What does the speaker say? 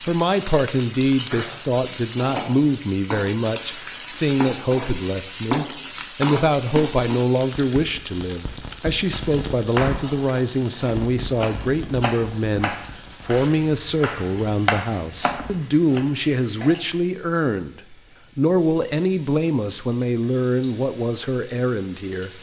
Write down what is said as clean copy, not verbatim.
For my part, indeed, this thought did not move me very much, seeing that hope had left me, and without hope I no longer wished to live. As she spoke, by the light of the rising sun, we saw a great number of men forming a circle round the house. The doom she has richly earned, nor will any blame us when they learn what was her errand here.